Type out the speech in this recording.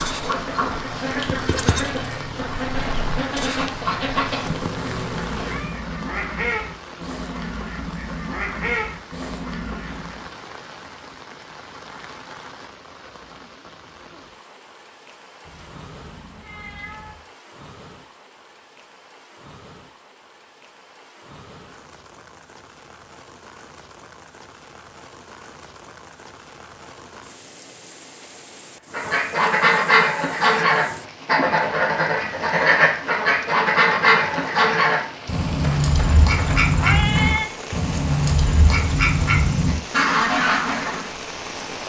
(no speech)